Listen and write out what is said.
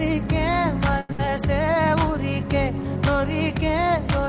(no speech)